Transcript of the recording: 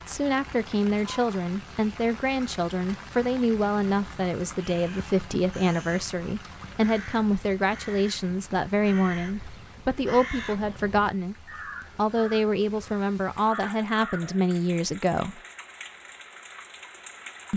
Soon after came their children, and their grandchildren, for they knew well enough that it was the day of the 50th anniversary, and had come with their gratulations that very morning. But the old people had forgotten it, although they were able to remember all that had happened many years ago.